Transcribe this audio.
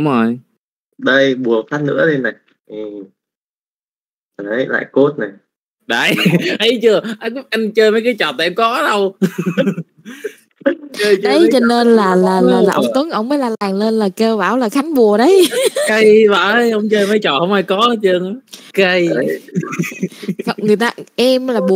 Đúng rồi. Đây, bùa phát nữa lên này. Đấy, lại cốt này. Đấy, thấy chưa? Anh chơi mấy cái trò tại em có đâu. Đấy cho nên là ông Tuấn ông mới la làng lên là kêu bảo là Khánh bùa đấy. Cây vãi, ông chơi mấy trò không ai có hết trơn á. Cây. Người ta em là bùa